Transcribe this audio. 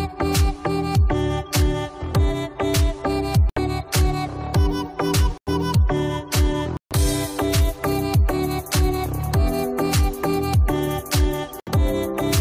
(no speech)